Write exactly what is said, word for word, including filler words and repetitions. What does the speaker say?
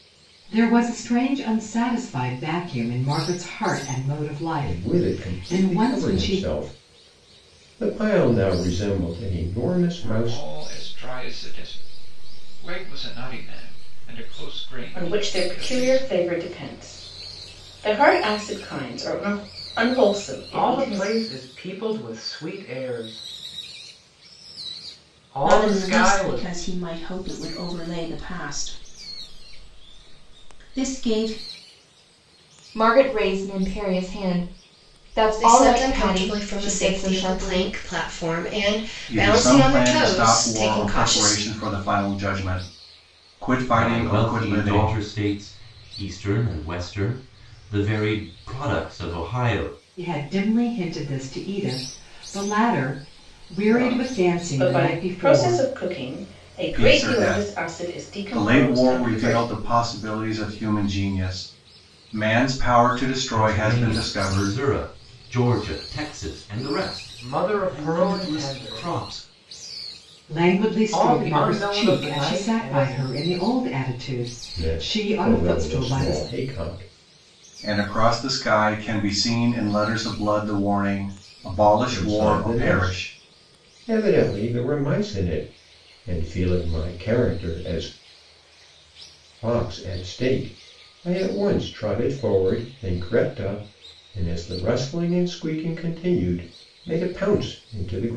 There was a strange, unsatisfied vacuum in Margaret's heart and mode of life. And with it completely covering himself, the pile now resembled an enormous mouse. All as dry as the desert. Wegg was a naughty man, and a close grain on which their peculiar flavor depends. The hard acid kinds are un unwholesome. All the place is peopled with sweet airs. All Not the sky was because he might hope it would overlay the past. This gave... Margaret raised an imperious hand. That's they all right, Patty, from the safety of the plank platform and, balancing on their toes, to taking cautious... preparation for the final judgment. Quit fighting or quit living. Daughter states, Eastern and Western, the very products of Ohio. He had dimly hinted this to Edith. The latter, wearied with dancing but the night before... By the process of cooking, a great deal of this acid is decomposed. The late war revealed the possibilities of human genius. Man's power to destroy has been discovered. Missouri, Georgia, Texas, and the rest. Mother of pearl and crops. Languidly stroked Margaret's cheek as she sat by her in the old attitude, yes. she on a footstool by the haycock. And across the sky can be seen in letters of blood the warning, abolish war or perish. Evidently there were mice in it, and feeling my character as fox at stake, I at once trotted forward and crept up, and as the rustling and squeaking continued, made a pounce into the